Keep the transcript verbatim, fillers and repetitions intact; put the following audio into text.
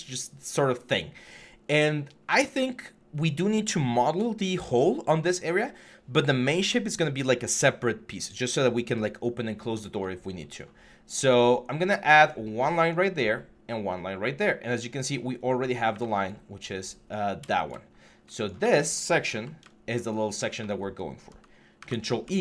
just sort of thing. And I think we do need to model the hole on this area, but the main ship is going to be like a separate piece, just so that we can like open and close the door if we need to. So I'm going to add one line right there and one line right there. And as you can see, we already have the line, which is uh, that one. So this section is the little section that we're going for. Control E